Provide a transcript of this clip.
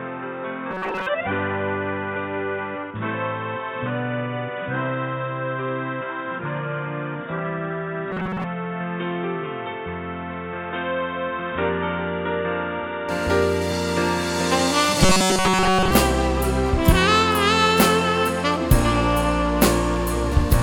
(no speech)